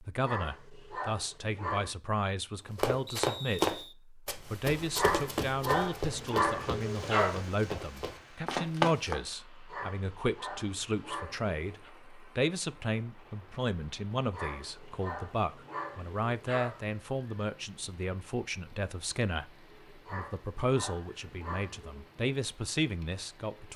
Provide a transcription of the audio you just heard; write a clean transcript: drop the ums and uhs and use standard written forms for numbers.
The governor, thus taken by surprise, was compelled to submit, for Davies took down all the pistols that hung in the hall and loaded them. Captain Rogers, having equipped 2 sloops for trade, Davies obtained employment in one of these, called the Buck. When arrived there, they informed the merchants of the unfortunate death of Skinner, and of the proposal which had been made to them. Davies, perceiving this, got